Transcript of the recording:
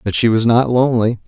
But she was not lonely.